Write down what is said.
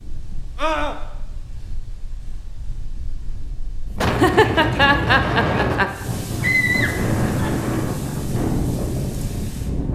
(no speech)